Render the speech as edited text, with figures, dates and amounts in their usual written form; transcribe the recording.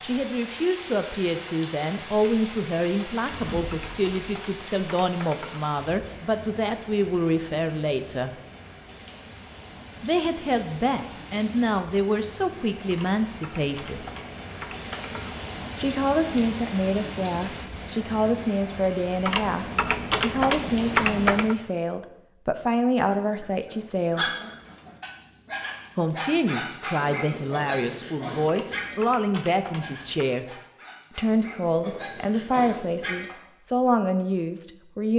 She had refused to appear till then, owing to her implacable hostility to Pseldonimov's mother, but to that we will refer later. They had held back, and now they were so quickly emancipated. She called a sneeze that made us laugh. She called a sneeze for a day and a half. She called a sneeze when her memory failed, but finally out of our sight she sailed. "Continue," cried the hilarious schoolboy, lolling back in his chair. Turned cold, and the fireplaces, so long unused, were